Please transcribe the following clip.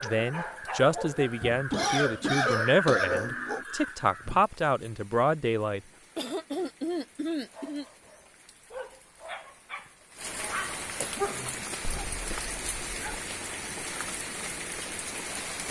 Then, just as they began to fear the tube would never end, Tick-Tock popped out into broad daylight.